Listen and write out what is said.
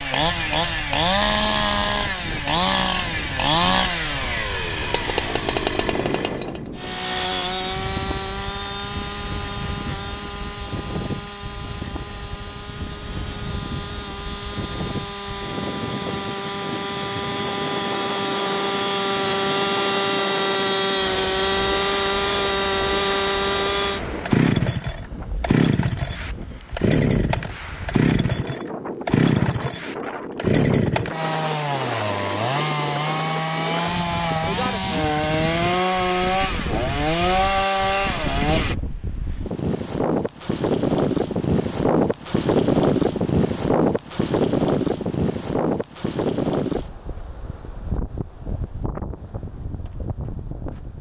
(no speech)